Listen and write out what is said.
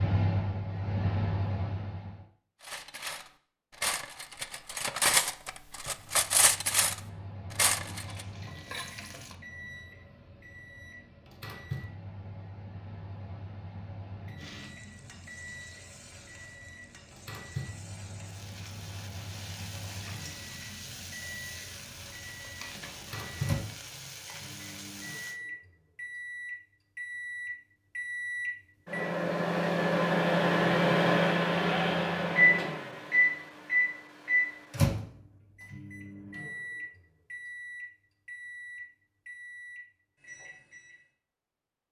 (no speech)